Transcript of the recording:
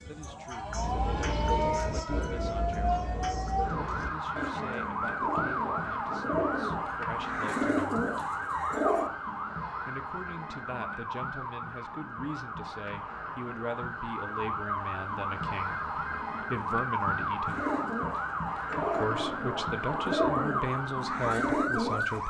That is true. What do you miss on Gerald? What did you say about the game episodes, or I should say, and according to that, the gentleman has good reason to say he would rather be a laboring man than a king, if vermin are to eat him. Of course, which the Duchess and her damsels held with Sancho